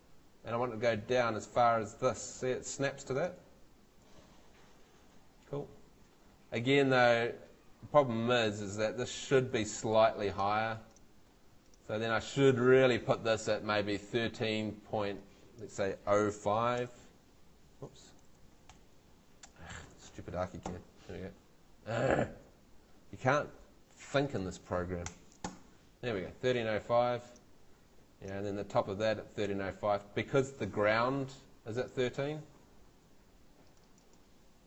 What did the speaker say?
And I want it to go down as far as this. See, it snaps to that. Cool. Again, though, the problem is that this should be slightly higher. So then I should really put this at maybe 13.05. Oops. Stupid ArchiCAD. There we go. You can't think in this program. There we go. 1305. Yeah, and then the top of that at 1305. Because the ground is at 13.